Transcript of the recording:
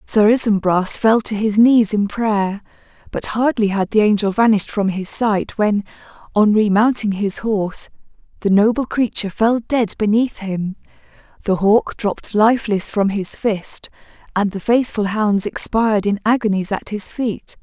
Sir Isumbras fell to his knees in prayer, but hardly had the angel vanished from his sight when, on remounting his horse, the noble creature fell dead beneath him. The hawk dropped lifeless from his fist, and the faithful hounds expired in agonies at his feet.